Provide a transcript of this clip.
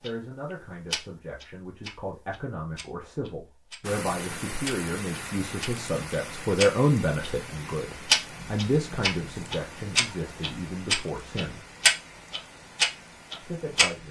there is another kind of subjection which is called economic or civil, whereby the superior makes use of his subjects for their own benefit and good, and this kind of subjection existed even before sin. Civic right